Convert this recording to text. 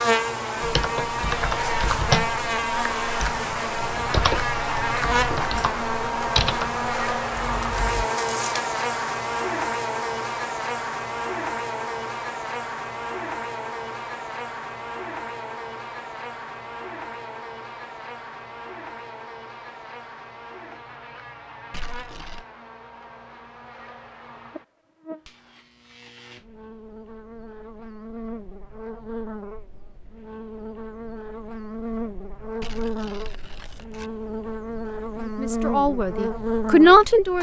Mr. Allworthy could not endure